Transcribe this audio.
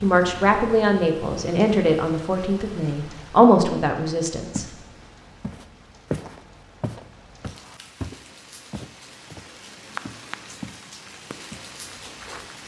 He marched rapidly on Naples and entered it on the 14th of May, almost without resistance.